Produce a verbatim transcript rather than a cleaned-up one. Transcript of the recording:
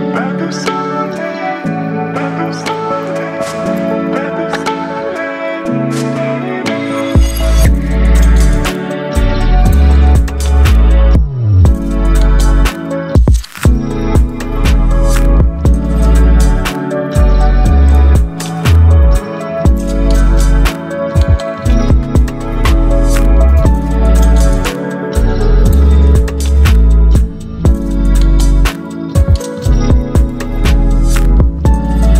(no speech)